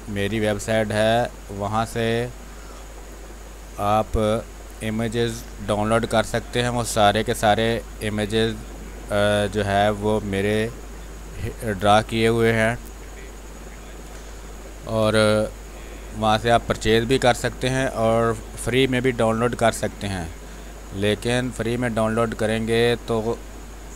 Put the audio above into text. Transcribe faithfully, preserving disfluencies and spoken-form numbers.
मेरी वेबसाइट है, वहाँ से आप इमेजेस डाउनलोड कर सकते हैं। वो सारे के सारे इमेजेस जो है वो मेरे ड्रा किए हुए हैं और वहाँ से आप परचेज़ भी कर सकते हैं और फ्री में भी डाउनलोड कर सकते हैं। लेकिन फ्री में डाउनलोड करेंगे तो